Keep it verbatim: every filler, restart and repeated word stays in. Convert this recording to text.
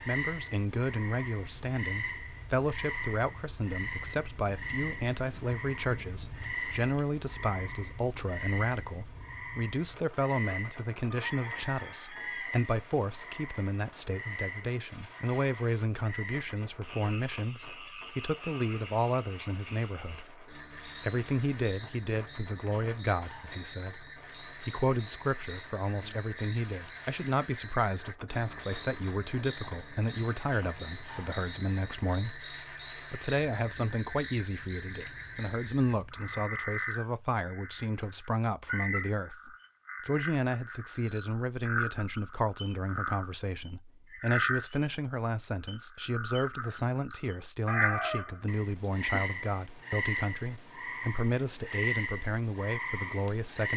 Members in good and regular standing, fellowship throughout Christendom except by a few anti-slavery churches, generally despised as ultra and radical, reduce their fellow men to the condition of chattels, and by force keep them in that state of degradation. In the way of raising contributions for foreign missions, he took the lead of all others in his neighborhood. Everything he did, he did for the glory of God, as he said. He quoted scripture for almost everything he did. I should not be surprised if the tasks I set you were too difficult, and that you were tired of them, said the herdsman next morning. But today I have something quite easy for you to do. And the herdsman looked and saw the traces of a fire which seemed to have sprung up from under the earth. Georgiana had succeeded in riveting the attention of Carlton during her conversation, and as she was finishing her last sentence, she observed the silent tear stealing down the cheek of the newly born child of God. Guilty country, and permit us to aid in preparing the way for the glorious second